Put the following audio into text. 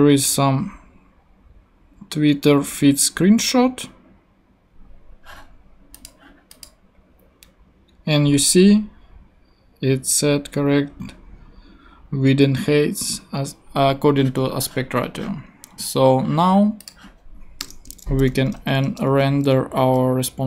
There is some Twitter feed screenshot. And you see it said correct width and height as according to aspect ratio. So now we can render our response